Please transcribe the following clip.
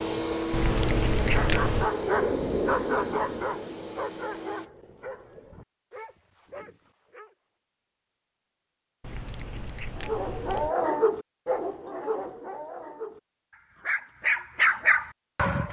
(no speech)